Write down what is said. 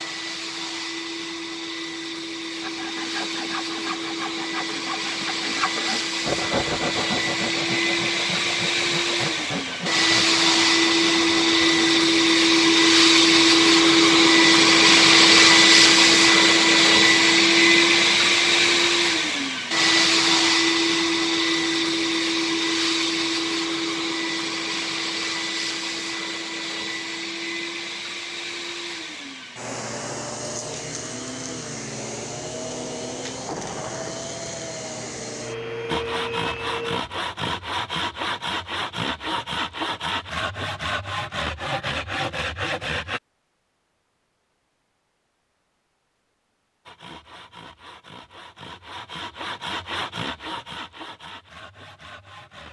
(no speech)